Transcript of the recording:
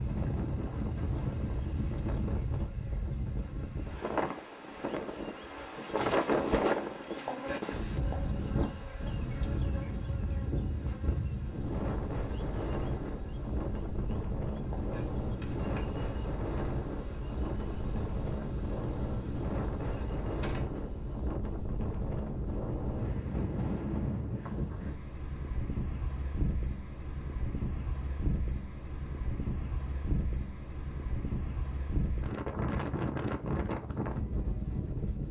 (no speech)